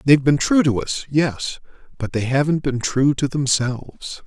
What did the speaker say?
They've been true to us, yes, but they haven't been true to themselves.